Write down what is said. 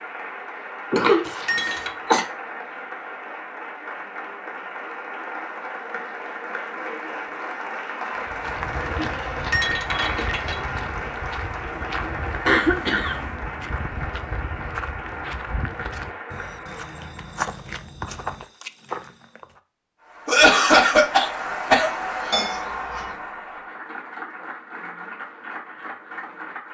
(no speech)